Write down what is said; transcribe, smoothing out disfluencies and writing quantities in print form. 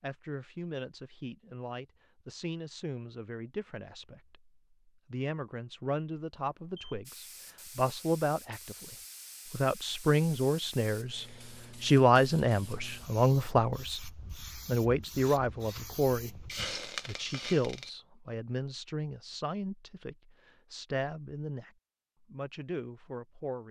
After a few minutes of heat and light, the scene assumes a very different aspect. The emigrants run to the top of the twigs, bustle about actively. Without springs or snares, she lies in ambush among the flowers and awaits the arrival of the quarry, which she kills by administering a scientific stab in the neck. Much ado for a poor